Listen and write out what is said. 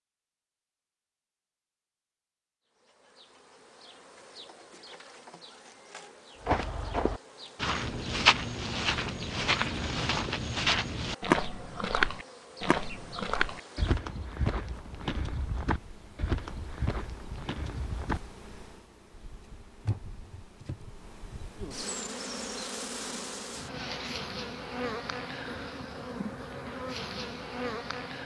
(no speech)